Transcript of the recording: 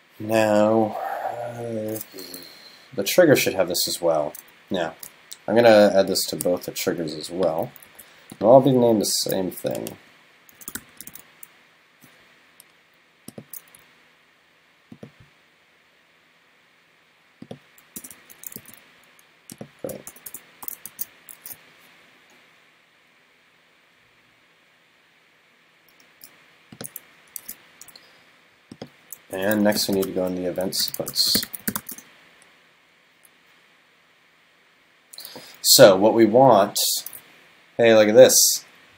Now, the trigger should have this as well. Yeah, I'm going to add this to both the triggers as well. They'll all be named the same thing. Great. And next we need to go in the event sequence. So what we want, hey, look at this.